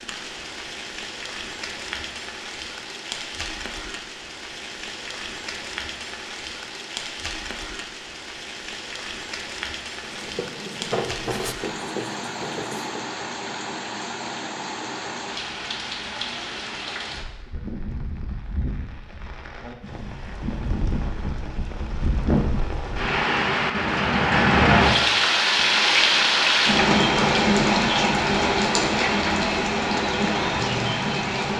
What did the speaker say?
(no speech)